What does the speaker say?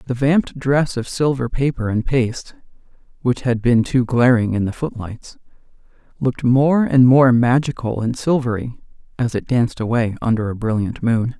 The vamped dress of silver paper and paste, which had been too glaring in the footlights, looked more and more magical and silvery as it danced away under a brilliant moon.